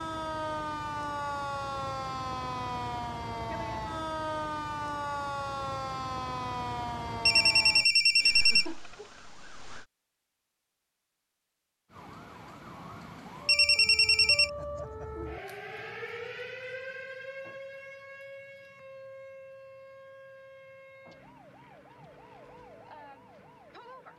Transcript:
Pull over.